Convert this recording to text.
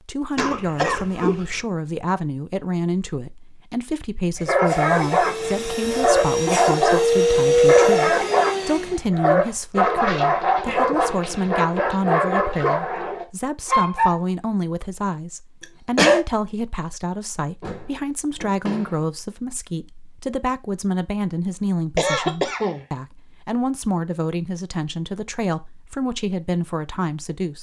200 yards from the ambush shore of the avenue, it ran into it, and 50 paces further on, Zeb came to the spot where the horse had stood tied to a tree. Still continuing his fleet career, the headless horseman galloped on over the prairie, Zeb Stump following only with his eyes, and not until he had passed out of sight, behind some straggling groves of mesquite, did the backwoodsman abandon his kneeling position, back, and once more devoting his attention to the trail from which he had been for a time seduced.